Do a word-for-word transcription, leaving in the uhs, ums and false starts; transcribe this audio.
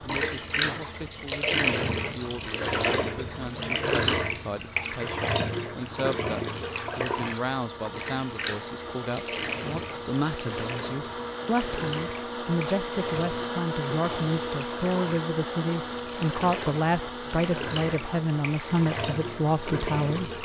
Notice in the hospital agenda, the author also returns to a place outside of the patient. When served that, who had been roused by the sound of voices, called out, "What's the matter, Darcy?" Left hand, the majestic west front of York Minster soared over the city and caught the last brightest light of heaven on the summits of its lofty towers.